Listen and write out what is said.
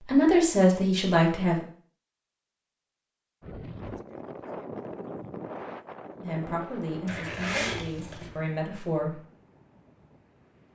Another says that he should like to have him properly and systematically, or in metaphor.